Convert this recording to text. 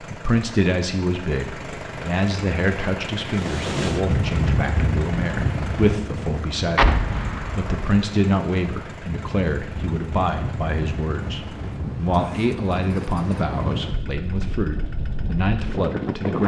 Prince did as he was bid, and as the hair touched his fingers, the wolf changed back into a mare, with the foal beside him. But the prince did not waver, and declared he would abide by his words. And while 8 alighted upon the boughs, laden with fruit, the 9th fluttered to the ground.